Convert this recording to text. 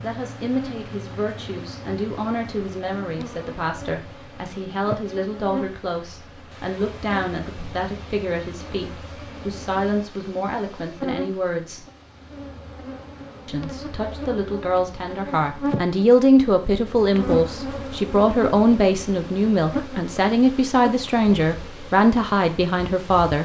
"Let us imitate his virtues and do honour to his memory," said the pastor, as he held his little daughter close, and looked down at the pathetic figure at his feet, whose silence was more eloquent than any words. Touched the little girl's tender heart, and yielding to a pitiful impulse, she brought her own basin of new milk, and setting it beside the stranger, ran to hide behind her father.